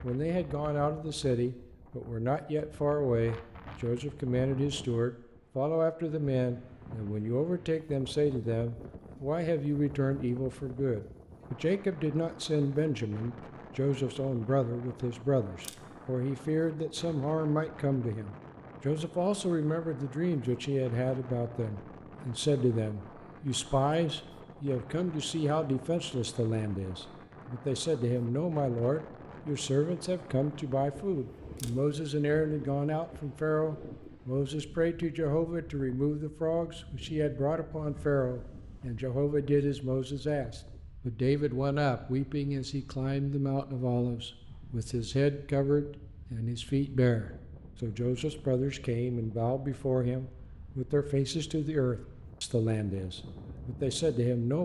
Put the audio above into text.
When they had gone out of the city, but were not yet far away, Joseph commanded his steward, "Follow after the men, and when you overtake them, say to them, 'Why have you returned evil for good?'" But Jacob did not send Benjamin, Joseph's own brother, with his brothers, for he feared that some harm might come to him. Joseph also remembered the dreams which he had had about them, and said to them, "You spies, you have come to see how defenseless the land is." But they said to him, "No, my lord, your servants have come to buy food." When Moses and Aaron had gone out from Pharaoh, Moses prayed to Jehovah to remove the frogs which he had brought upon Pharaoh, and Jehovah did as Moses asked. But David went up, weeping as he climbed the Mount of Olives, with his head covered and his feet bare. So Joseph's brothers came and bowed before him with their faces to the earth, as the land is. But they said to him, "No,